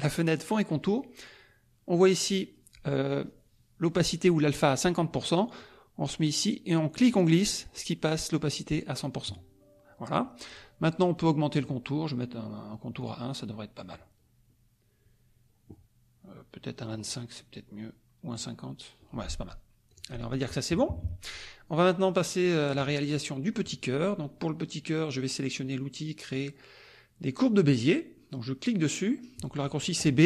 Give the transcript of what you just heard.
la fenêtre fond et contour. On voit ici l'opacité ou l'alpha à 50%. On se met ici et on clique, on glisse, ce qui passe l'opacité à 100%. Voilà. Maintenant, on peut augmenter le contour. Je vais mettre un contour à 1, ça devrait être pas mal. Peut-être un 25, c'est peut-être mieux. Ou un 50. Ouais, c'est pas mal. Allez, on va dire que ça c'est bon. On va maintenant passer à la réalisation du petit cœur. Donc pour le petit cœur, je vais sélectionner l'outil créer des courbes de Bézier. Donc je clique dessus. Donc le raccourci c'est B.